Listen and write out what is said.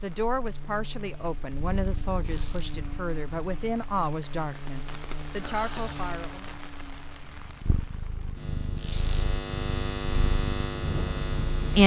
The door was partially open. One of the soldiers pushed it further, but within all was darkness. The charcoal fire...